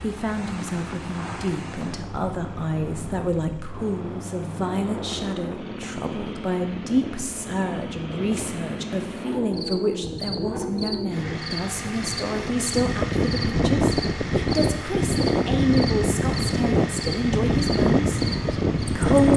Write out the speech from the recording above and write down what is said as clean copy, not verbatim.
He found himself looking deep into other eyes that were like pools of violet shadow, troubled by a deep surge and resurge of feeling for which there was no name. Does Miss Dorothy still act for the pictures? Does Chris, the amiable Scots terrier, still enjoy his bones? Cold